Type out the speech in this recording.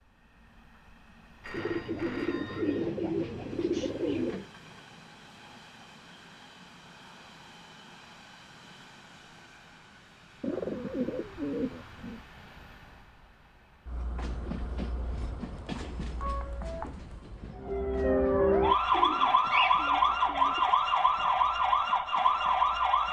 (no speech)